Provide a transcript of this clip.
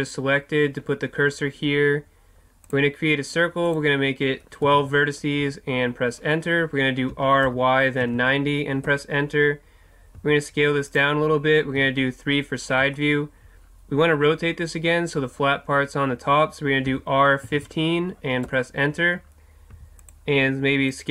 selected to put the cursor here. We're going to create a circle. We're going to make it 12 vertices and press enter. We're going to do R, Y, then 90 and press enter. We're going to scale this down a little bit. We're going to do 3 for side view. We want to rotate this again so the flat part's on the top. So we're going to do R15 and press enter. And maybe scale